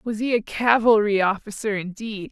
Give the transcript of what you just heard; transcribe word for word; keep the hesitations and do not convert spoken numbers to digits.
Was he a cavalry officer indeed?